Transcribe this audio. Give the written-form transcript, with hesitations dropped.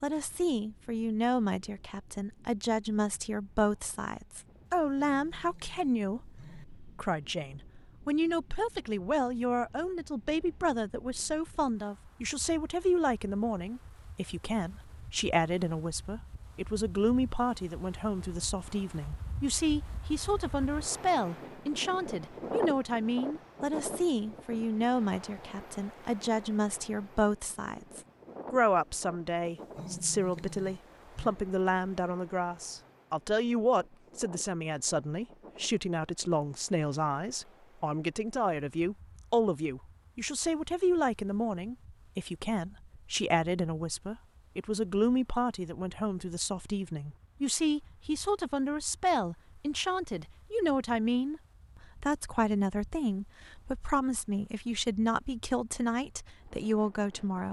Let us see, for you know, my dear captain, a judge must hear both sides. Oh, Lamb, how can you? Cried Jane. When you know perfectly well you're our own little baby brother that we're so fond of. You shall say whatever you like in the morning, if you can, she added in a whisper. It was a gloomy party that went home through the soft evening. You see, he's sort of under a spell, enchanted. You know what I mean. Let us see, for you know, my dear captain, a judge must hear both sides. Grow up some day, said Cyril bitterly, plumping the lamb down on the grass. I'll tell you what, said the Psammead suddenly, shooting out its long snail's eyes. I'm getting tired of you, all of you. You shall say whatever you like in the morning, if you can, she added in a whisper. It was a gloomy party that went home through the soft evening. You see, he's sort of under a spell, enchanted. You know what I mean. That's quite another thing. But promise me, if you should not be killed tonight, that you will go tomorrow.